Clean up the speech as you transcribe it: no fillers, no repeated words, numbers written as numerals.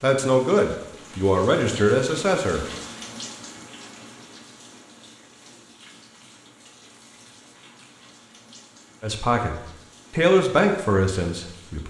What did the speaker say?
That's no good. You are registered as assessor. Let's pocket. Taylor's Bank, for instance.